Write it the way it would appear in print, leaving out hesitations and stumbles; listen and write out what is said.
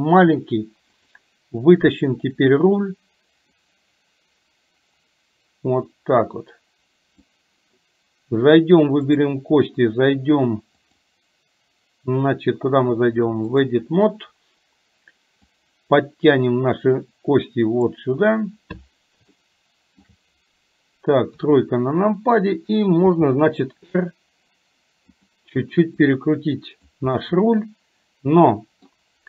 маленький. Вытащим теперь руль. Вот так вот. Зайдем, выберем кости, зайдем. Значит, куда мы зайдем? В Edit Mode. Подтянем наши кости вот сюда. Так, тройка на нампаде. И можно, значит, чуть-чуть перекрутить наш руль. Но